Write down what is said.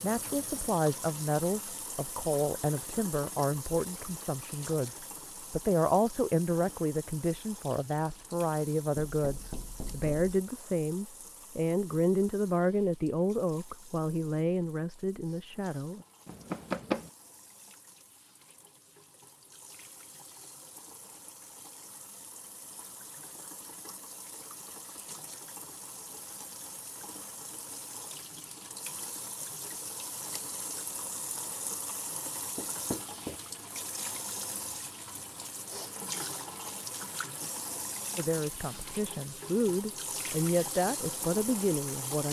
Natural supplies of metals, of coal, and of timber are important consumption goods, but they are also indirectly the condition for a vast variety of other goods. The bear did the same, and grinned into the bargain at the old oak while he lay and rested in the shadow. There is competition, food, and yet that is but a beginning of what I